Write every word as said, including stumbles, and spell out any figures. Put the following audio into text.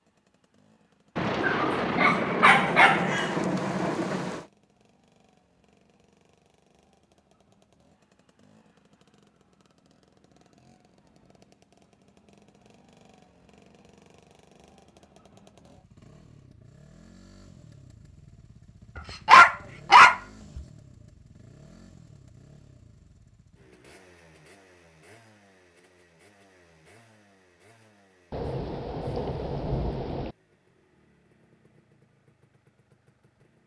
(no speech)